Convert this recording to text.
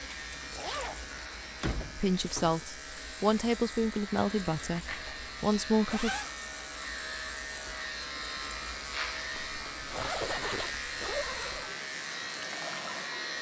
Pinch of salt, 1 tablespoonful of melted butter, 1 small cup of